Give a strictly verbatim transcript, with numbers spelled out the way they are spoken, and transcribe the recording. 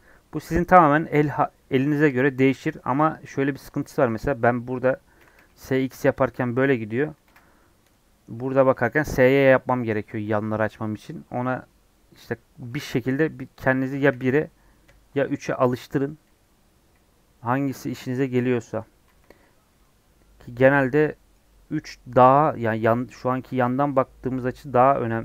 Bu sizin tamamen el elinize göre değişir ama şöyle bir sıkıntısı var. Mesela ben burada S X yaparken böyle gidiyor. Burada bakarken S Y yapmam gerekiyor yanları açmam için. Ona işte bir şekilde bir kendinizi ya bire ya üçe alıştırın. Hangisi işinize geliyorsa. Ki genelde üç daha yani yan, şu anki yandan baktığımız açı daha önem